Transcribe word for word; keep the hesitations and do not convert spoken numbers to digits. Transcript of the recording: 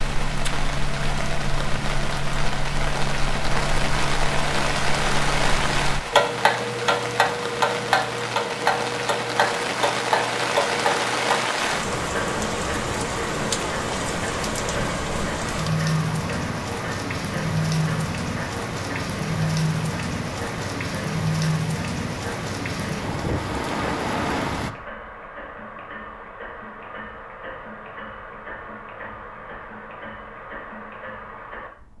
(no speech)